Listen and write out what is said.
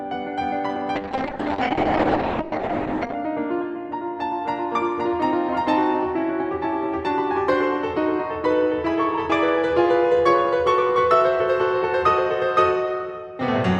(no speech)